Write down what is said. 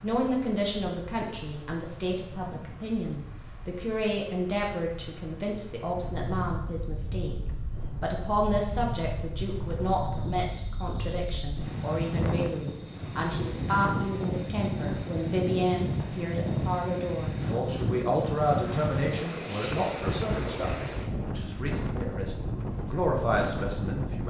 Knowing the condition of the country and the state of public opinion, the Curé endeavoured to convince the obstinate man of his mistake; but upon this subject the duke would not permit contradiction, or even raillery, and he was fast losing his temper when Bibiaine appeared at the parlour door. Nor should we alter our determination were it not for a circumstance which has recently arisen. A glorified specimen of humanity